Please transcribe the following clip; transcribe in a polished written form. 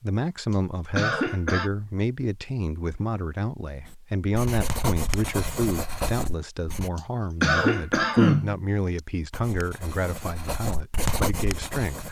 The maximum of health and vigor may be attained with moderate outlay, and beyond that point, richer food doubtless does more harm than good. Food not merely appeased hunger and gratified the palate, but it gave strength,